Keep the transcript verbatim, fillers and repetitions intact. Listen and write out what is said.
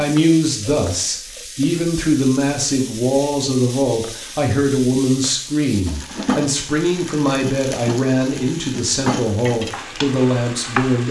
I mused thus, even through the massive walls of the vault, I heard a woman scream, and springing from my bed, I ran into the central hall where the lamps burned